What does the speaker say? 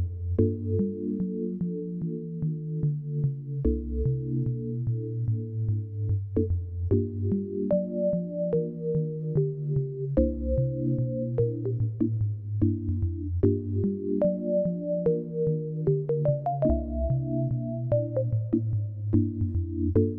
(no speech)